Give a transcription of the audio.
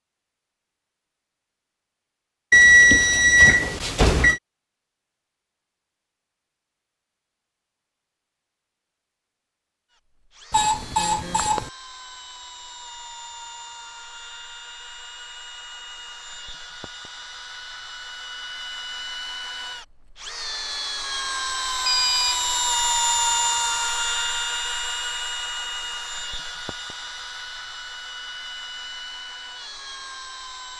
(no speech)